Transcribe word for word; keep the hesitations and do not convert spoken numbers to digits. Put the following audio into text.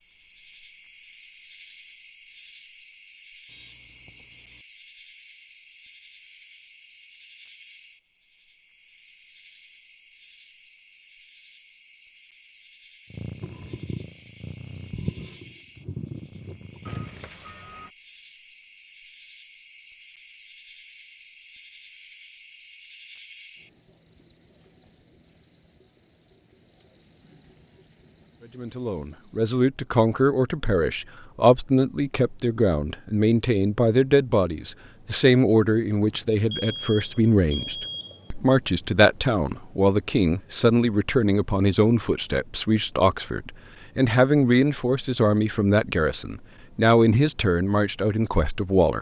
Regiment alone, resolute to conquer or to perish, obstinately kept their ground, and maintained by their dead bodies the same order in which they had at first been ranged. Marches to that town, while the king, suddenly returning upon his own footsteps, reached Oxford, and having reinforced his army from that garrison, now in his turn marched out in quest of Waller.